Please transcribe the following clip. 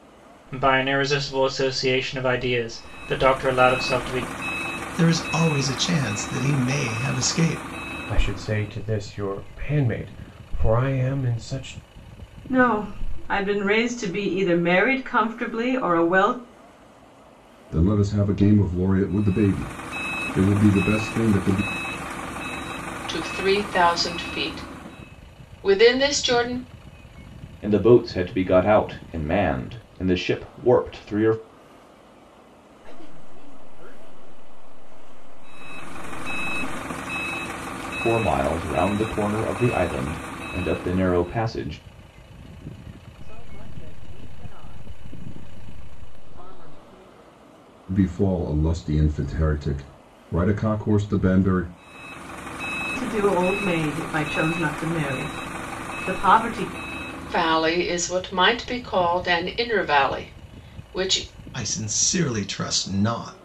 By an irresistible association of ideas, the doctor allowed himself to be... There is always a chance that he may have escaped. I should say to this your handmaid, for I am in such... No, I've been raised to be either married comfortably or a well... Then let us have a game of laureate with the baby. It would be the best thing that could be... To 3,000 feet. Within this, Jordan? And the boats had to be got out and manned, and the ship warped 3 or 4... miles round the corner of the island and up the narrow passage. Befall a lusty infant heretic. Ride a cock horse to Banbury. To do old maid if I chose not to marry. The poverty valley is what might be called an inner valley, which I sincerely trust not.